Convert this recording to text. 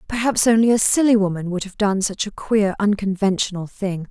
Perhaps only a silly woman would have done such a queer, unconventional thing.